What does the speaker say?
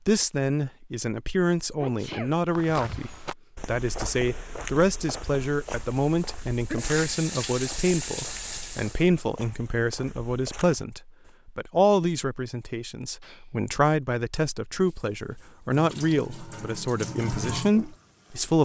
This, then, is an appearance only, and not a reality; that is to say, the rest is pleasure at the moment and in comparison of what is painful, and painful in comparison of what is pleasant. But all these representations, when tried by the test of true pleasure, are not real, but a sort of imposition is full of